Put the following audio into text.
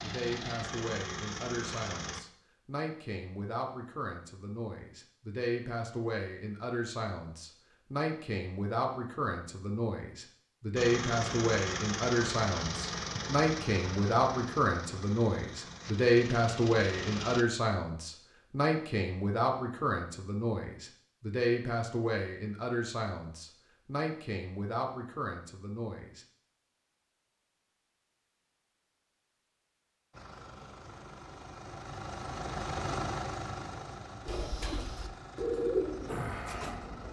The day passed away in utter silence. Night came without recurrence of the noise. The day passed away in utter silence. Night came without recurrence of the noise. The day passed away in utter silence. Night came without recurrence of the noise. The day passed away in utter silence. Night came without recurrence of the noise. The day passed away in utter silence. Night came without recurrence of the noise.